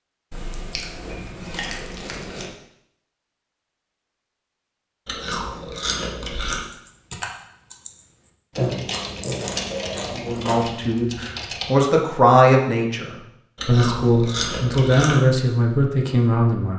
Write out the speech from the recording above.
Multitude. What's the cry of nature? But that's cool. Until then, the rest of my birthday came around in March.